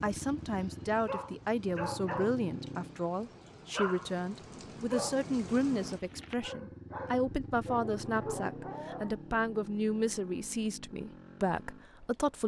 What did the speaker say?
I sometimes doubt if the idea was so brilliant, after all, she returned, with a certain grimness of expression. I opened my father's knapsack, and a pang of new misery seized me. Back, a thoughtful